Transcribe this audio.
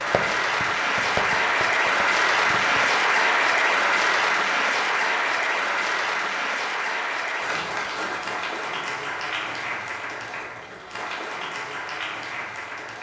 (no speech)